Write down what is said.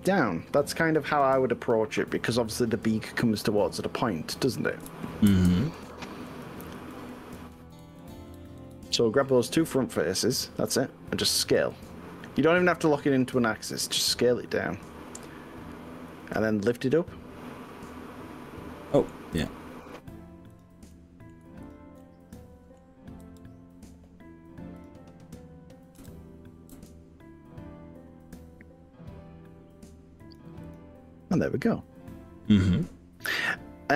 down. That's kind of how I would approach it, because obviously the beak comes towards at a point, doesn't it? Mm-hmm. So grab those 2 front faces, that's it, and just scale. You don't even have to lock it into an axis, just scale it down. And then lift it up. Oh, yeah. And there we go. Mm-hmm.